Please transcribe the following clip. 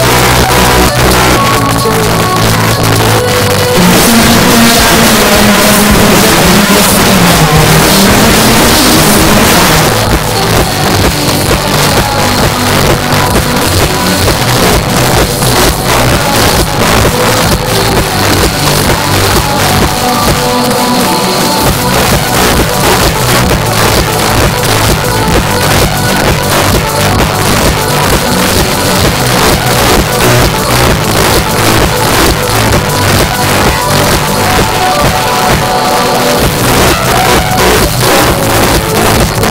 (no speech)